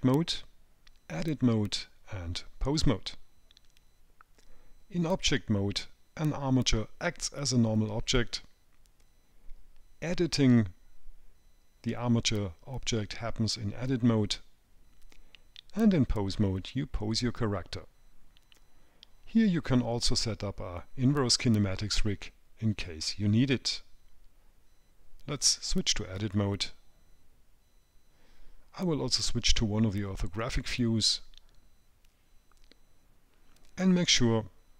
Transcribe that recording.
mode, edit mode and pose mode. In object mode, an armature acts as a normal object. Editing the armature object happens in edit mode, and in pose mode you pose your character. Here you can also set up an inverse kinematics rig in case you need it. Let's switch to edit mode. I will also switch to one of the orthographic views and make sure